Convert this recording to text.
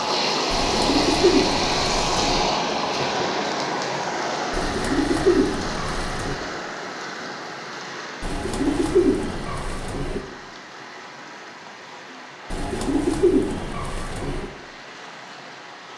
(no speech)